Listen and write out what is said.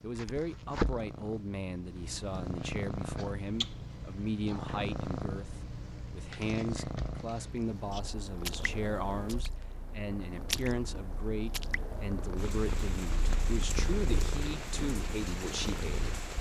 It was a very upright old man that he saw in the chair before him, of medium height and girth, with hands clasping the bosses of his chair arms and an appearance of great and deliberate dignity. It was true that he, too, hated what she hated.